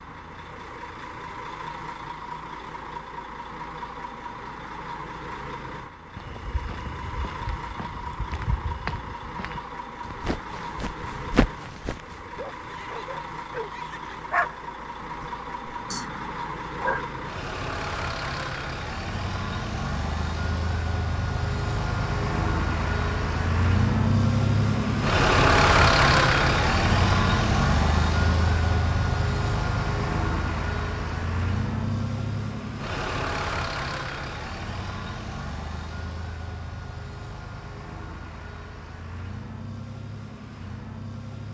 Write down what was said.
(no speech)